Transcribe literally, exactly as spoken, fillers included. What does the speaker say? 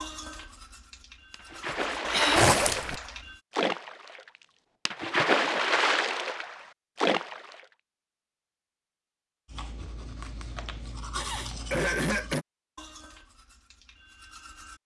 (no speech)